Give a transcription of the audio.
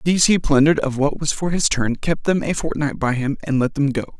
These he plundered of what was for his turn, kept them a fortnight by him, and let them go.